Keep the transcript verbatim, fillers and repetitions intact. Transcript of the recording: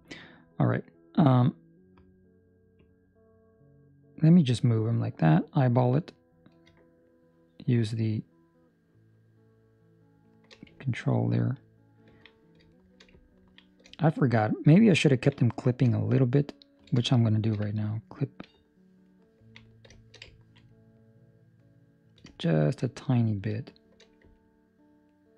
All right. Um, let me just move him like that. Eyeball it. Use the control there. I forgot. Maybe I should have kept him clipping a little bit, which I'm going to do right now. Clip just a tiny bit.